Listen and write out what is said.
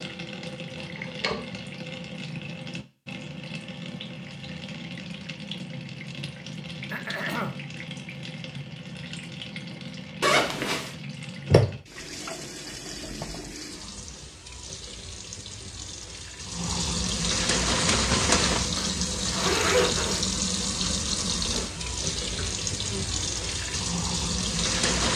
(no speech)